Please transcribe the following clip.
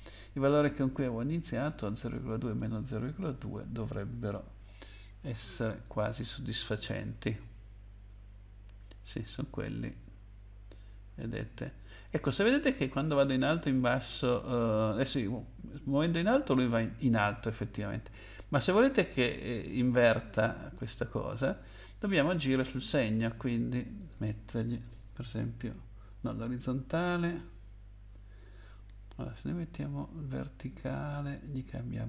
I valori con cui avevo iniziato, 0,2 meno 0,2, dovrebbero essere quasi soddisfacenti. Sì, sono quelli, vedete. Ecco, se vedete che quando vado in alto e in basso, adesso muovendo in alto lui va in alto effettivamente, ma se volete che inverta questa cosa, dobbiamo agire sul segno, quindi mettergli, per esempio, no, l'orizzontale, allora, se ne mettiamo verticale, gli cambiamo